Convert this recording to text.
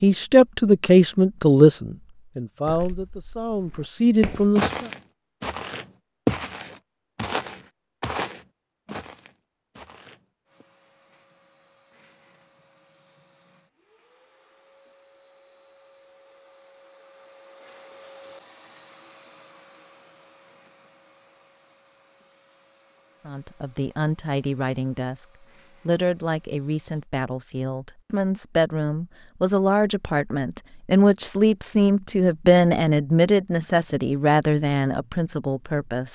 He stepped to the casement to listen, and found that the sound proceeded from the sky. Front of the untidy writing desk, littered like a recent battlefield. Man's bedroom was a large apartment in which sleep seemed to have been an admitted necessity rather than a principal purpose.